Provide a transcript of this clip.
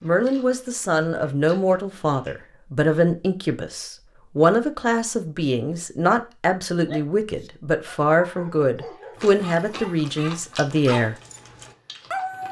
Merlin was the son of no mortal father, but of an incubus, one of a class of beings not absolutely wicked, but far from good, who inhabit the regions of the air.